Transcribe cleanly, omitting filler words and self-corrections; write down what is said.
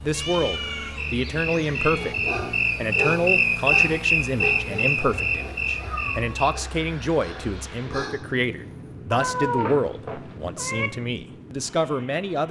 This world, the eternally imperfect, an eternal contradictions image and imperfect image, an intoxicating joy to its imperfect creator. Thus did the world once seem to me. Discover many other